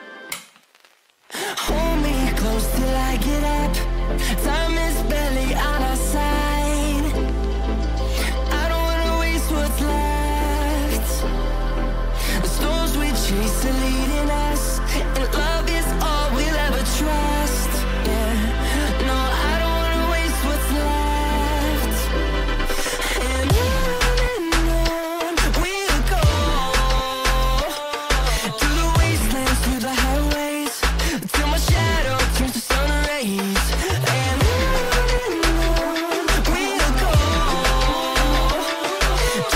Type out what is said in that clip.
Hold me close till I get up. Time is barely on our side. I don't wanna waste what's left. The storms we chase are leading us, and love is all we'll ever trust. Yeah, no, I don't wanna waste what's left. And on we'll go, through the wastelands, through the highways, till my shadow turns to sun rays. And on we'll go,